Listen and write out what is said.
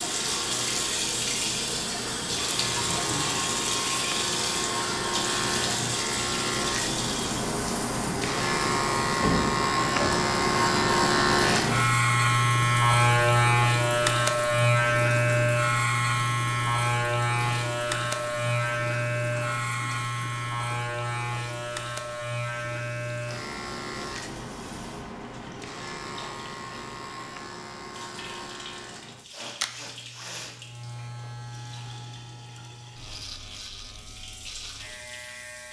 (no speech)